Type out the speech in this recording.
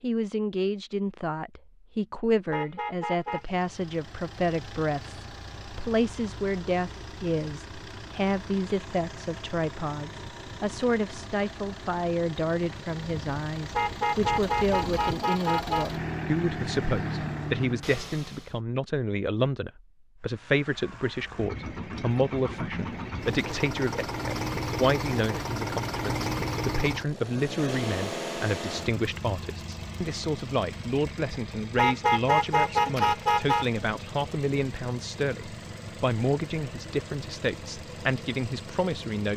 He was engaged in thought. He quivered as at the passage of prophetic breaths. Places where death is have these effects of tripods. A sort of stifled fire darted from his eyes, which were filled with an inward look. Who would have supposed that he was destined to become not only a Londoner, but a favourite at the British court, a model of fashion, a dictator of etiquette, widely known for his accomplishments, the patron of literary men and of distinguished artists. In this sort of life, Lord Blessington raised large amounts of money, totalling about £500,000 sterling, by mortgaging his different estates and giving his promissory note